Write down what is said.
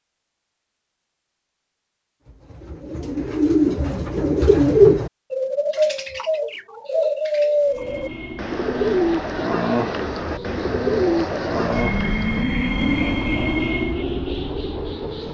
(no speech)